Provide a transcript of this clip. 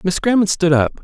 Miss Scramlin stood up.